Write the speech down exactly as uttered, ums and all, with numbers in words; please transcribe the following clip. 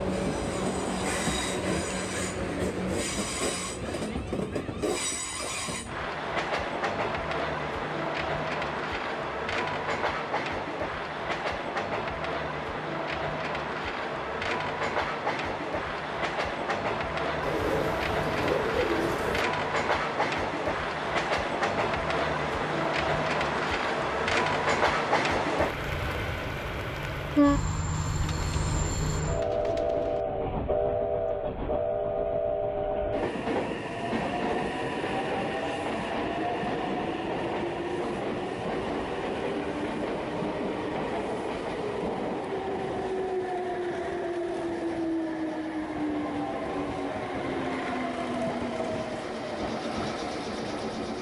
(no speech)